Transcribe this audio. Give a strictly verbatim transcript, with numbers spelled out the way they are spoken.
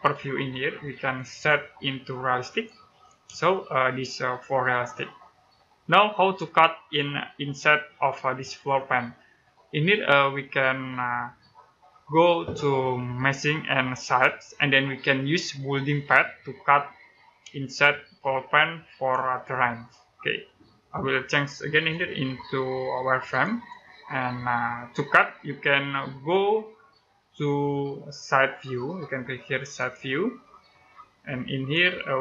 our view in here, we can set into realistic. So uh, this uh, for realistic. Now how to cut in inside of uh, this floor plan. In it uh, we can uh, go to meshing and sides, and then we can use building path to cut inside floor plan for uh, terrain. Okay, I will change again in it into wireframe, and uh, to cut you can go to side view. You can click here side view, and in here uh,